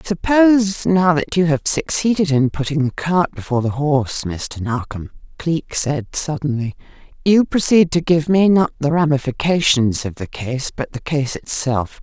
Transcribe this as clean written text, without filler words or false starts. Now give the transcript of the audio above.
"Suppose, now that you have succeeded in putting the cart before the horse, Mr. Narkom," Cleek said suddenly, "you proceed to give me not the ramifications of the case, but the case itself.